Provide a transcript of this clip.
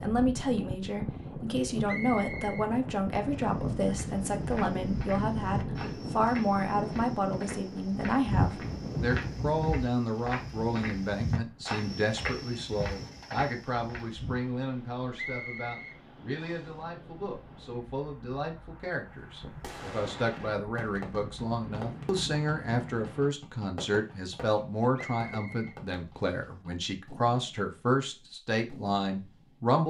And let me tell you, Major, in case you don't know it, that when I've drunk every drop of this and sucked the lemon, you'll have had far more out of my bottle this evening than I have. Their crawl down the rock-rolling embankment seemed desperately slow. I could probably spring lemon collar stuff about really a delightful book, so full of delightful characters, if I stuck by the rhetoric books long enough. The singer, after a first concert, has felt more triumphant than Claire when she crossed her first state line, rumbled